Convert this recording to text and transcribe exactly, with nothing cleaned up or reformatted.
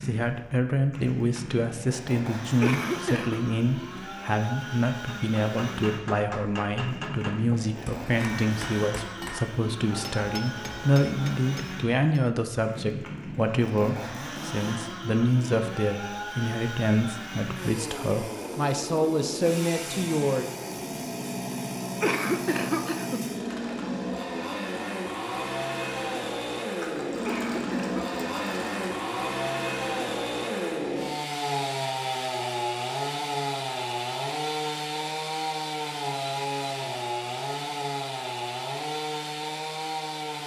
She had apparently wished to assist in the June settling in, having not been able to apply her mind to the music or painting she was supposed to be studying, nor indeed to any other subject whatever, since the news of their inheritance had reached her. My soul is so near to yours.